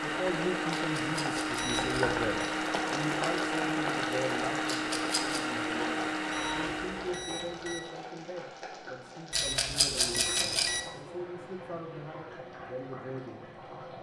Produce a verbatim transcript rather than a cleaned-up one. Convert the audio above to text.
Out of the house, then we're ready.